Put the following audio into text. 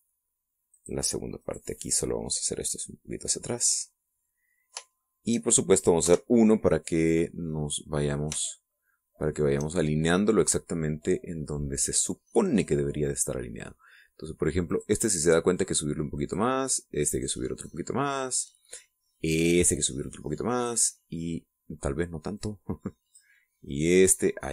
la segunda parte. Aquí solo vamos a hacer esto un poquito hacia atrás. Y por supuesto vamos a hacer 1 para que vayamos alineándolo exactamente en donde se supone que debería de estar alineado. Entonces, por ejemplo, si se da cuenta, hay que subirlo un poquito más, hay que subir otro poquito más, hay que subir otro poquito más, y tal vez no tanto, y ahí.